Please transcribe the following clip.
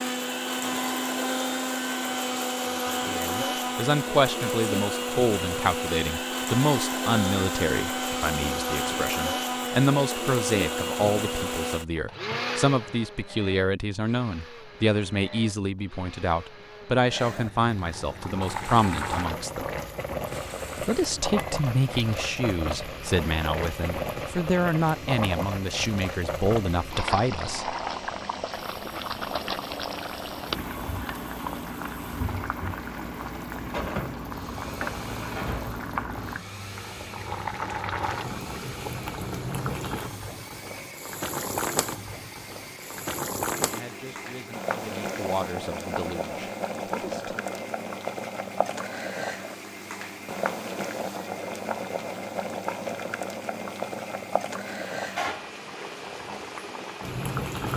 is unquestionably the most cold and calculating, the most unmilitary, if I may use the expression, and the most prosaic of all the peoples of the earth. Some of these peculiarities are known, the others may easily be pointed out, but I shall confine myself to the most prominent amongst them. "Let us take to making shoes," said Manawyddan, "for there are not any among the shoemakers bold enough to fight us." Of the deluge.